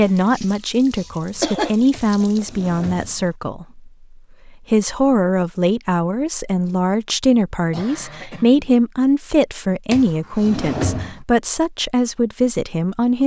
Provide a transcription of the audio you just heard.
He had not much intercourse with any families beyond that circle. His horror of late hours and large dinner parties made him unfit for any acquaintance but such as would visit him on his